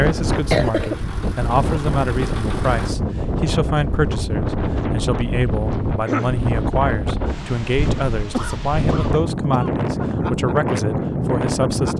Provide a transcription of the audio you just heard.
carries his goods to market, and offers them at a reasonable price, he shall find purchasers, and shall be able, by the money he acquires, to engage others to supply him with those commodities which are requisite for his subsistence.